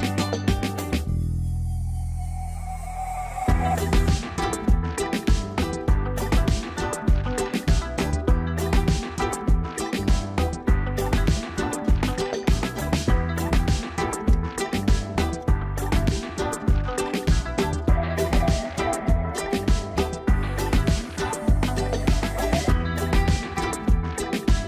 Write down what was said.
(no speech)